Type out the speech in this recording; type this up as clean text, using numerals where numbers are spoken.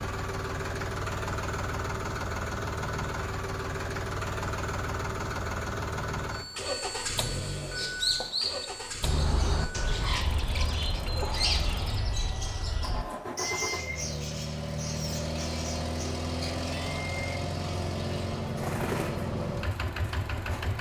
(no speech)